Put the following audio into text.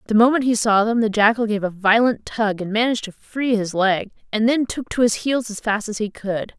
The moment he saw them, the jackal gave a violent tug and managed to free his leg, and then took to his heels as fast as he could.